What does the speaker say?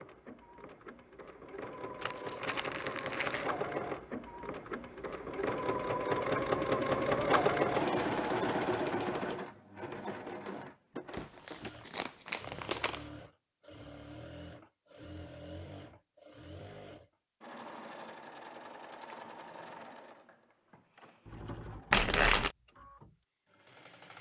(no speech)